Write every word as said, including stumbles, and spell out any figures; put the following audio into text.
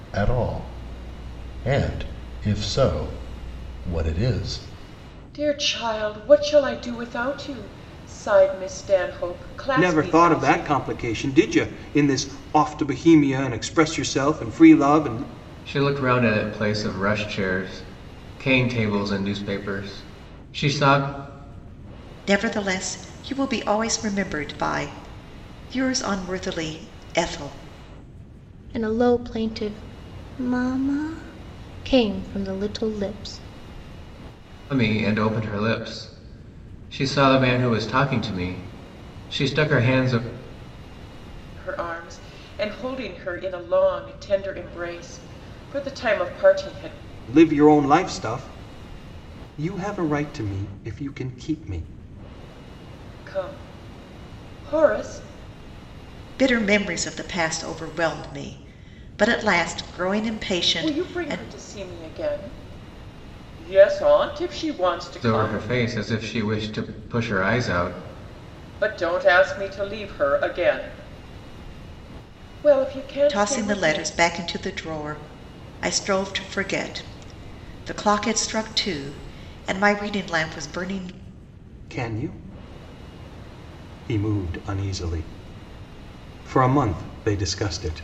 at all? And, if so, what it is. "Dear child, what shall I do without you?" sighed Miss Stanhope. Never thought of that complication, did you? In this off to Bohemia and express yourself and free love and... She looked round at a place of rush chairs, cane tables and newspapers. She sobbed, "Nevertheless, you will be always remembered by yours unworthily, Ethel." And a low plaintive "Mama" came from the little lips. Me and opened her lips. She saw the man who was talking to me. She stuck her hands up her arms, and holding her in a long, tender embrace, for the time of parting had... Live your own life stuff. You have a right to me if you can keep me. Come. Horace? Bitter memories of the past overwhelmed me, but at last, growing impatient... Will you bring and... her to see me again? Yes, Aunt, if she wants to come. Over her face as if she wished to push her eyes out. But don't ask me to leave her again. Well, if you can't... Tossing the letters back into the drawer, I strove to forget. The clock had struck two, and my reading lamp was burning... Can you? He moved uneasily. For a month they discussed it.